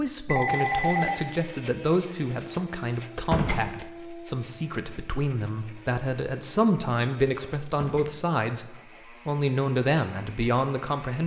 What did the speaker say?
He spoke in a tone that suggested that those two had some kind of compact, some secret between them that had at some time been expressed on both sides, only known to them and beyond the comprehension